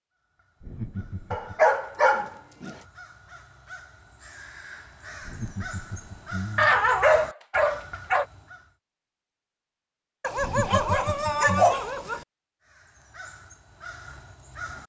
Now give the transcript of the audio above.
(no speech)